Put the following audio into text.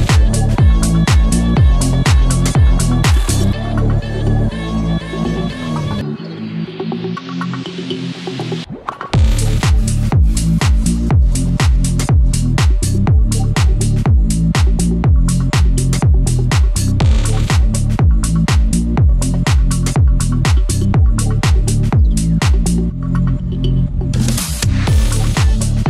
(no speech)